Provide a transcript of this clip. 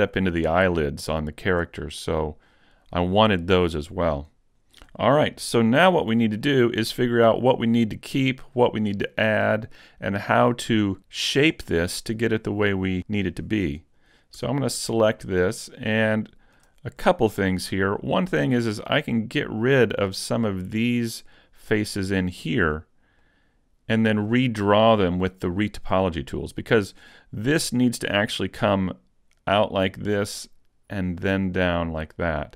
step into the eyelids on the characters, so I wanted those as well. Alright, so now what we need to do is figure out what we need to keep, what we need to add, and how to shape this to get it the way we need it to be. So I'm going to select this, and a couple things here. One thing is I can get rid of some of these faces in here and then redraw them with the retopology tools, because this needs to actually come out like this and then down like that.